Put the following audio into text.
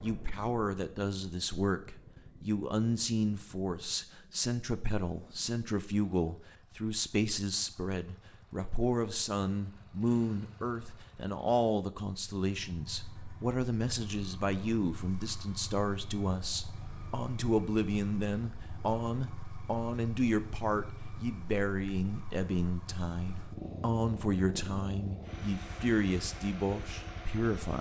You power that does this work, you unseen force, centripetal, centrifugal, through spaces spread, rapport of sun, moon, earth, and all the constellations. What are the messages by you from distant stars to us? On to oblivion then, on, and do your part, ye burying, ebbing tide. On for your time, ye furious debauch, purify.